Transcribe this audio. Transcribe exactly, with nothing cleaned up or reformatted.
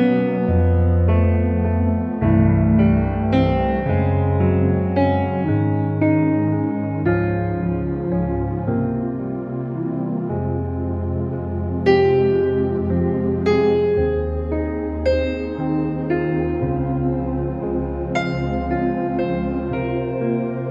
(no speech)